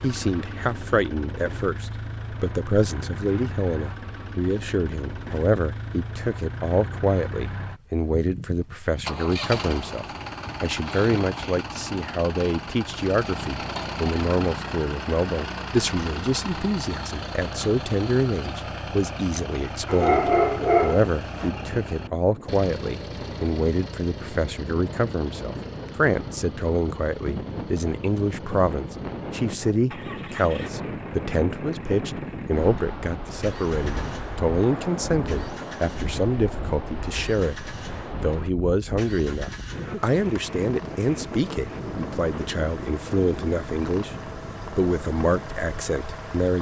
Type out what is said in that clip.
He seemed half frightened at first, but the presence of Lady Helena reassured him. However, he took it all quietly, and waited for the Professor to recover himself. "I should very much like to see how they teach geography in the Normal School of Melbourne." This religious enthusiasm at so tender an age was easily explained. However, he took it all quietly, and waited for the Professor to recover himself. "France," said Toline quietly, "is an English province. Chief city, Calais." The tent was pitched, and Olbrich got the supper ready. Toline consented, after some difficulty, to share it, though he was hungry enough. "I understand it and speak it," replied the child in fluent enough English, but with a marked accent. Mary